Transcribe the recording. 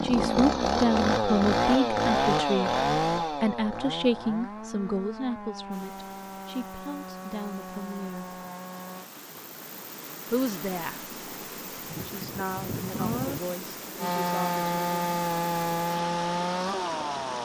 She swooped down from a big apple tree, and after shaking some golden apples from it, she pounced down upon the earth. "Who's there?" she snarled in an awful voice as she saw her.